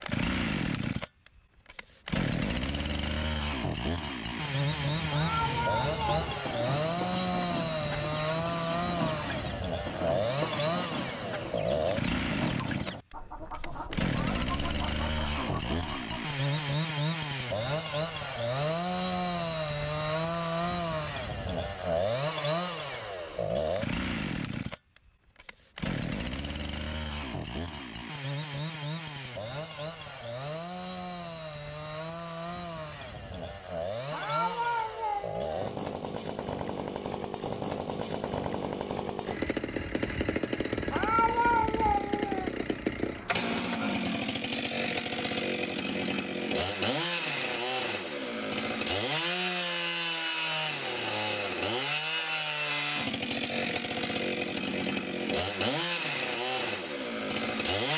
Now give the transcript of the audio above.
(no speech)